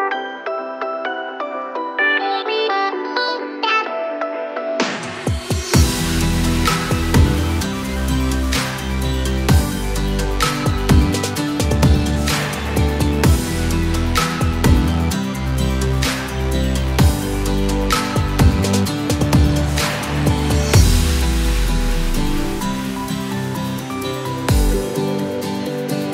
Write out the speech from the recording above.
(no speech)